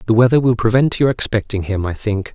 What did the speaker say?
The weather will prevent your expecting him, I think.